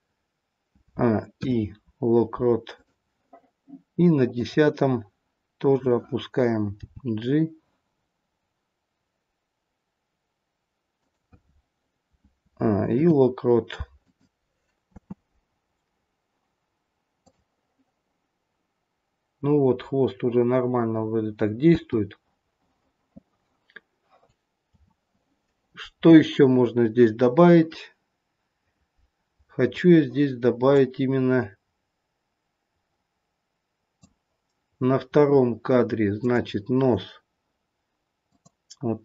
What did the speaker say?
и локрот. И на 10 тоже опускаем G. И локрот. Ну вот, хвост уже нормально вроде так действует. Что еще можно здесь добавить? Хочу я здесь добавить именно на втором кадре, значит, нос. Вот